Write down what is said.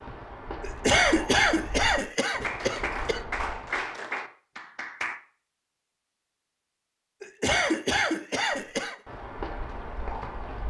(no speech)